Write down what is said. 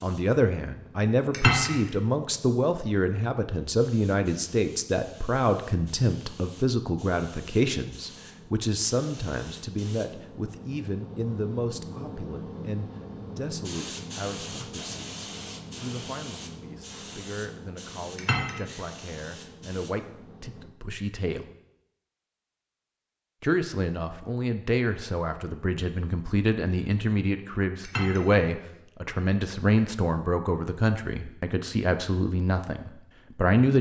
On the other hand, I never perceived amongst the wealthier inhabitants of the United States that proud contempt of physical gratifications which is sometimes to be met with even in the most opulent and dissolute aristocracies. He was a fine-looking beast, bigger than a collie, with jet black hair and a white-tipped bushy tail. Curiously enough, only a day or so after the bridge had been completed and the intermediate cribs cleared away, a tremendous rainstorm broke over the country. I could see absolutely nothing, but I knew that